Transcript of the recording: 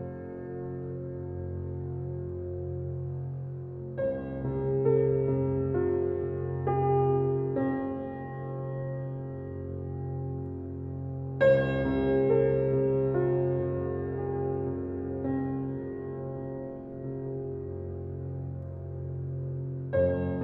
(no speech)